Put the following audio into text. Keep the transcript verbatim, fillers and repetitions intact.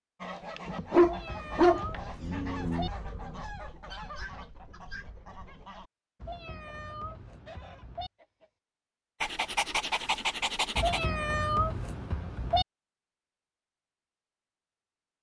(no speech)